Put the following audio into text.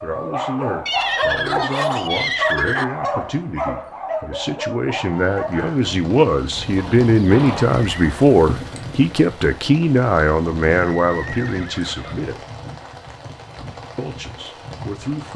You're always alert, always on the watch for every opportunity. In a situation that, young as he was, he had been in many times before, he kept a keen eye on the man while appearing to submit. Vultures were through